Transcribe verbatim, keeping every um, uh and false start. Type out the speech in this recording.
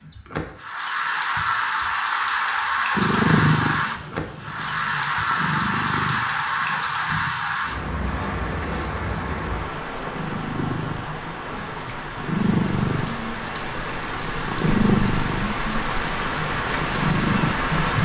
(no speech)